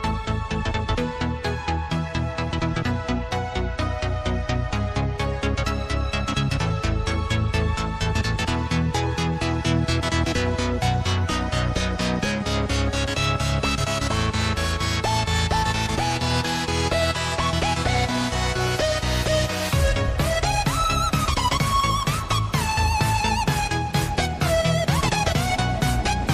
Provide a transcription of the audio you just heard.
(no speech)